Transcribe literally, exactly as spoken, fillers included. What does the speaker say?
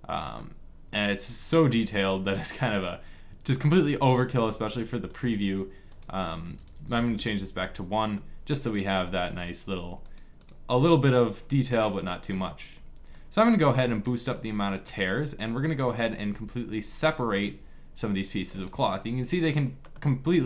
Um, and it's so detailed that it's kind of a just completely overkill, especially for the preview. Um, I'm going to change this back to one just so we have that nice little, a little bit of detail, but not too much. So I'm going to go ahead and boost up the amount of tears, and we're going to go ahead and completely separate some of these pieces of cloth. You can see they can completely